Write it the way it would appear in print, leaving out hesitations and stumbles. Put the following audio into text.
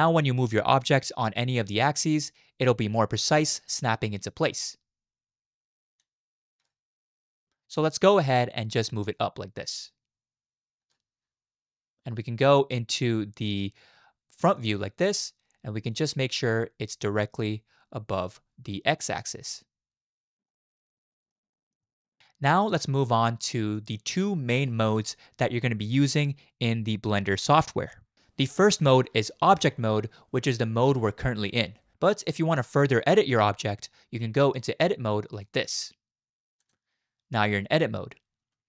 Now when you move your objects on any of the axes, it'll be more precise, snapping into place. So let's go ahead and just move it up like this. And we can go into the front view like this, and we can just make sure it's directly above the x-axis. Now let's move on to the two main modes that you're going to be using in the Blender software. The first mode is Object Mode, which is the mode we're currently in. But if you want to further edit your object, you can go into Edit Mode like this. Now you're in Edit Mode.